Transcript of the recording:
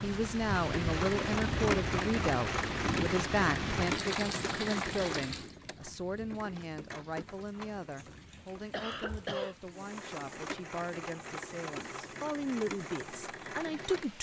He was now in the little inner court of the redoubt, with his back planted against the plinth building, a sword in one hand, a rifle in the other, holding open the door of the wine shop which he barred against assailants. All in little bits, and I took it